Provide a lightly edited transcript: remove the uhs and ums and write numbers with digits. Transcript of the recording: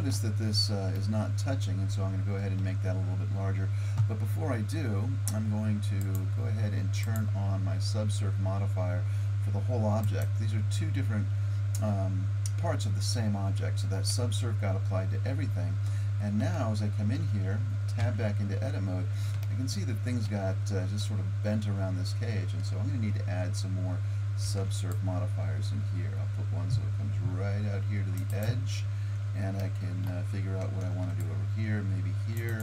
Notice that this is not touching, and so I'm going to go ahead and make that a little bit larger. But before I do, I'm going to go ahead and turn on my subsurf modifier for the whole object. These are two different parts of the same object, so that subsurf got applied to everything. And now as I come in here, tab back into edit mode, I can see that things got just sort of bent around this cage, and so I'm going to need to add some more subsurf modifiers in here. I'll put one so it comes right out here to the edge, and I can figure out what I want to do over here, maybe here.